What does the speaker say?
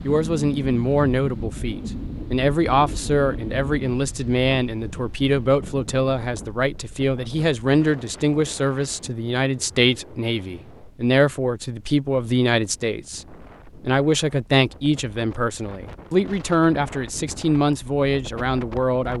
Yours was an even more notable feat, and every officer and every enlisted man in the torpedo boat flotilla has the right to feel that he has rendered distinguished service to the United States Navy, and therefore to the people of the United States. And I wish I could thank each of them personally. Fleet returned after its 16 months voyage around the world. I